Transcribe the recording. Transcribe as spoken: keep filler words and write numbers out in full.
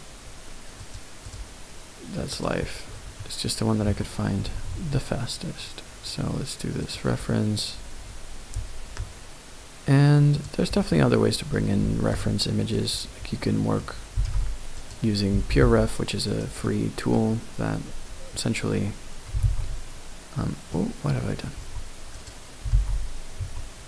That's life. It's just the one that I could find the fastest. So let's do this reference. And there's definitely other ways to bring in reference images. Like you can work using PureRef, which is a free tool that essentially, um, oh, what have I done?